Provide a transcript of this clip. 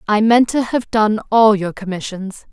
I meant to have done all your commissions.